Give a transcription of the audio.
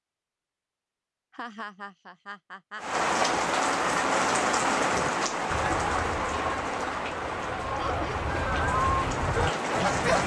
Ha ha ha ha ha ha ha.